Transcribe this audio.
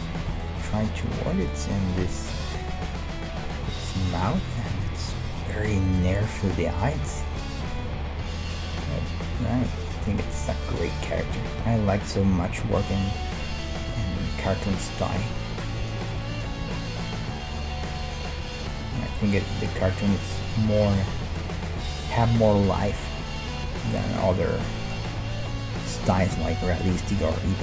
trying to warn it's in its mouth, and it's very near to the eyes. I think it's a great character. I like so much working in cartoon style. I think the cartoons have more life than other styles like realistic or even